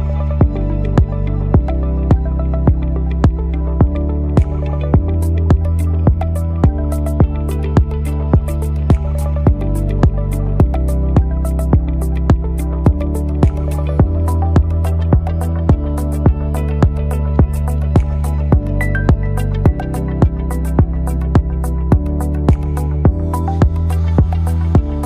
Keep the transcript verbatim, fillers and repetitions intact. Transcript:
(no speech)